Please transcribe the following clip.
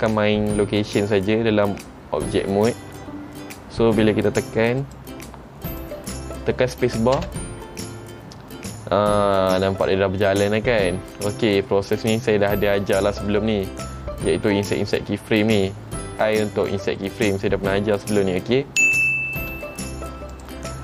akan main location saja dalam object mode. So bila kita tekan spacebar, nampak dia dah berjalan kan. Okey, proses ni saya dah ada ajar lah sebelum ni, iaitu insert keyframe ni. Untuk insert keyframe saya dah pernah ajar sebelum ni. Okey,